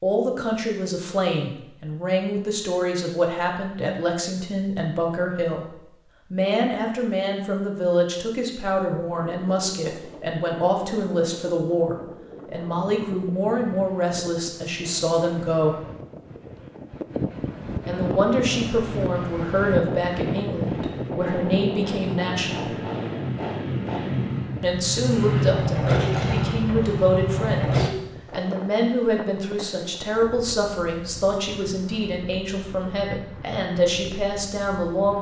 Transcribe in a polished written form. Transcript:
All the country was aflame and rang with the stories of what happened at Lexington and Bunker Hill. Man after man from the village took his powder-horn and musket and went off to enlist for the war, and Molly grew more and more restless as she saw them go. And the wonders she performed were heard of back in England, where her name became national, and soon looked up to her and became her devoted friends. And the men who had been through such terrible sufferings thought she was indeed an angel from heaven, and as she passed down the long